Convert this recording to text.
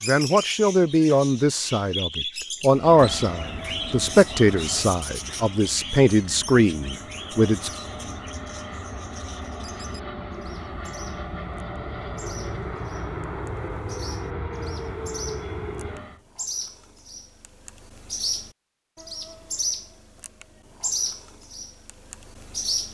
Then what shall there be on this side of it? On our side, the spectator's side of this painted screen, with its...